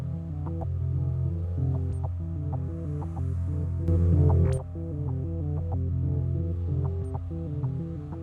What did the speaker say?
(no speech)